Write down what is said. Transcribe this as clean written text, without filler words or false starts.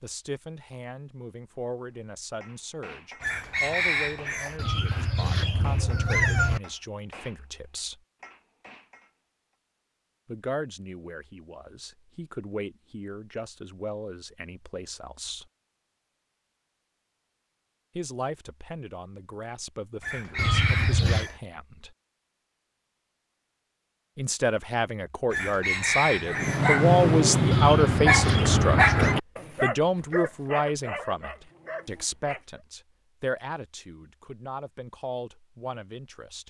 the stiffened hand moving forward in a sudden surge, all the weight and energy of his body concentrated in his joined fingertips. The guards knew where he was. He could wait here just as well as any place else. His life depended on the grasp of the fingers of his right hand. Instead of having a courtyard inside it, the wall was the outer face of the structure, the domed roof rising from it, expectant. Their attitude could not have been called one of interest.